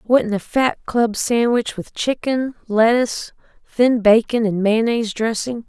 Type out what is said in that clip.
What in the Fat Club sandwich with chicken, lettuce, thin bacon, and mayonnaise dressing?